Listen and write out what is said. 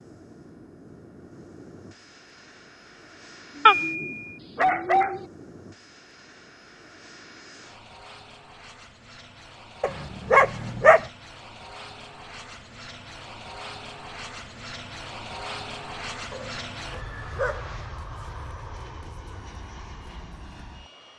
(no speech)